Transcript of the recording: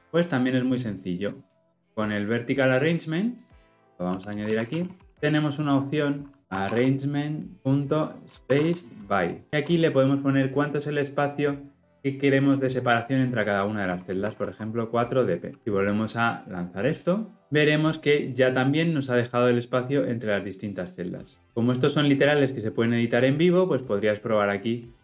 Pues también es muy sencillo. Con el Vertical Arrangement, lo vamos a añadir aquí, tenemos una opción Arrangement.SpacedBy. Y aquí le podemos poner cuánto es el espacio que queremos de separación entre cada una de las celdas, por ejemplo 4 dp. Si volvemos a lanzar esto, veremos que ya también nos ha dejado el espacio entre las distintas celdas. Como estos son literales que se pueden editar en vivo, pues podrías probar aquí